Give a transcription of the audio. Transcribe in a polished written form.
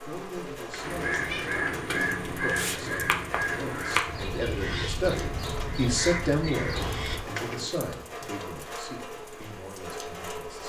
He sat down there under the sun.